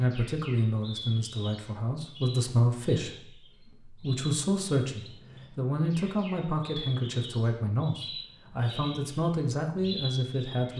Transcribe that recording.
I particularly noticed in this delightful house was the smell of fish, which was so searching that when I took out my pocket handkerchief to wipe my nose, I found it smelled exactly as if it had